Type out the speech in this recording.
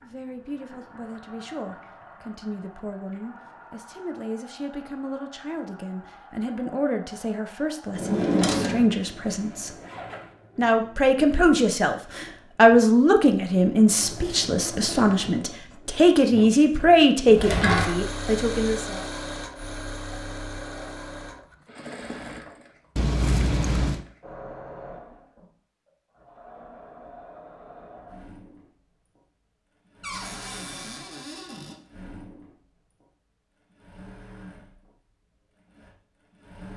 Very beautiful weather, to be sure, continued the poor woman, as timidly as if she had become a little child again, and had been ordered to say her first lesson in a stranger's presence. Now, pray compose yourself. I was looking at him in speechless astonishment. Take it easy, pray take it easy. I took in the sun.